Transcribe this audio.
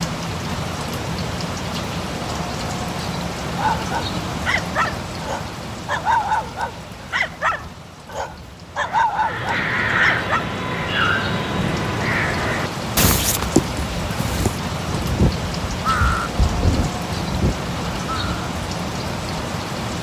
(no speech)